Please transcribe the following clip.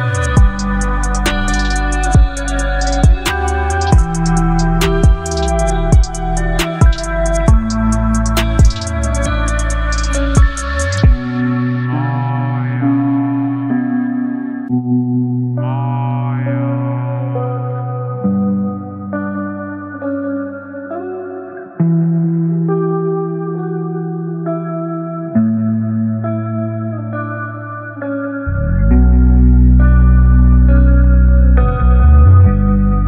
(no speech)